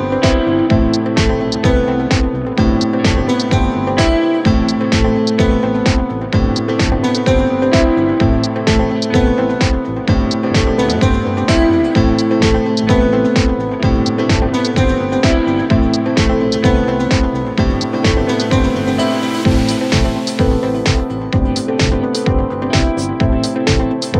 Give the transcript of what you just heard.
(no speech)